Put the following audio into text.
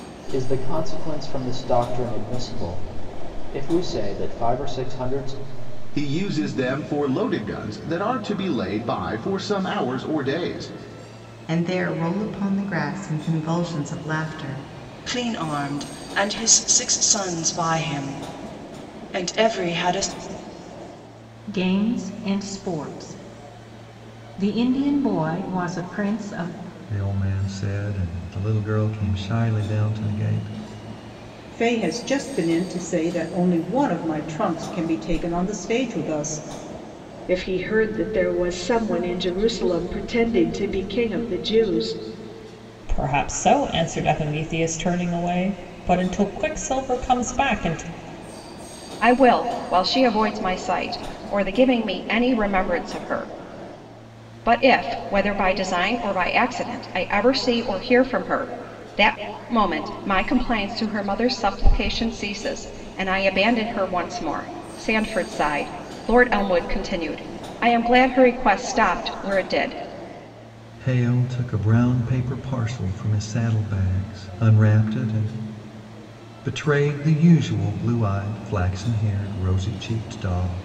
Is the consequence from this doctrine admissible if we say that 5 or 600... He uses them for loaded guns that are to be laid by for some hours or days. And there roll upon the grass in convulsions of laughter. Clean armed, and his 6 sons by him. And every had a... Games and sports. The Indian boy was a prince of... The old man said, and the little girl came shyly down to the gate. Faye has just been in to say that only one of my trunks can be taken on the stage with us. If he heard that there was someone in Jerusalem pretending to be king of the Jews. Perhaps so, answered Epimetheus, turning away. But until Quicksilver comes back and... I will, while she avoids my sight, or the giving me any remembrance of her. But if, whether by design or by accident, I ever see or hear from her, that moment my compliance to her mother's supplication ceases, and I abandon her once more. Sandford sighed. Lord Elmwood continued, I am glad her request stopped where it did. Hale took a brown paper parcel from his saddlebags, unwrapped it, and betrayed the usual blue-eyed, flaxen-haired, rosy-cheeked dog.